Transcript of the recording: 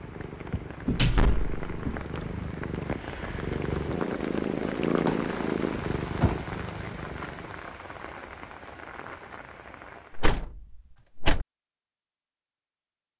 (no speech)